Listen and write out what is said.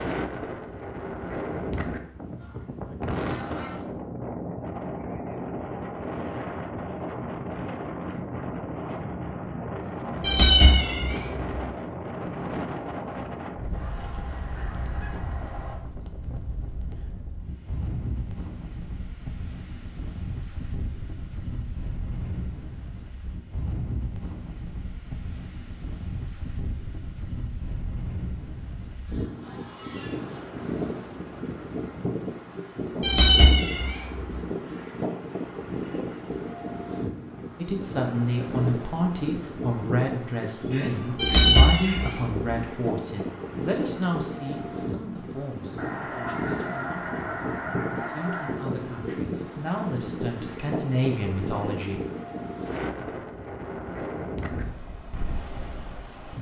Suddenly on a party of red-dressed women riding upon red horses. Let us now see some of the forms which this remarkable assumed in other countries. Now let us turn to Scandinavian mythology.